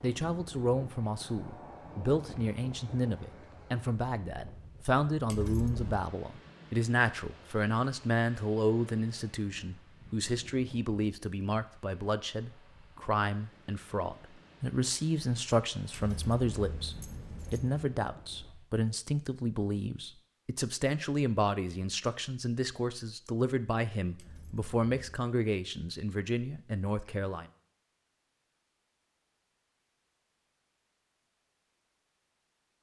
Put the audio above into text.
They traveled to Rome from Mosul, built near ancient Nineveh, and from Baghdad, founded on the ruins of Babylon. It is natural for an honest man to loathe an institution whose history he believes to be marked by bloodshed, crime, and fraud. It receives instructions from its mother's lips. It never doubts, but instinctively believes. It substantially embodies the instructions and discourses delivered by him before mixed congregations in Virginia and North Carolina.